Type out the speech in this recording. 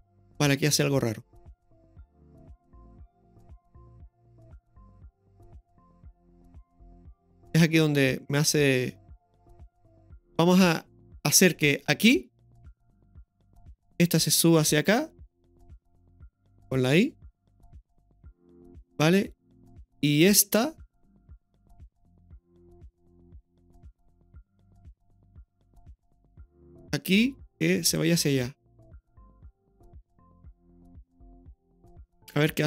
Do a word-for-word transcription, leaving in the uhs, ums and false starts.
Vale, aquí hace algo raro. Es aquí donde me hace... Vamos a hacer que aquí esta se suba hacia acá con la I, ¿vale? Y esta aquí que se vaya hacia allá. A ver qué